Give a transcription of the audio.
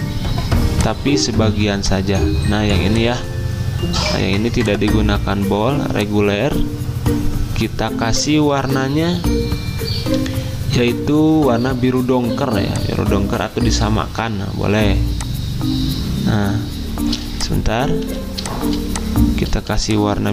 tapi sebagian saja. Nah yang ini ya, nah yang ini tidak digunakan bol reguler. Kita kasih warnanya yaitu warna biru dongker ya, biru dongker atau disamakan, nah, boleh. Nah sebentar, kita kasih warna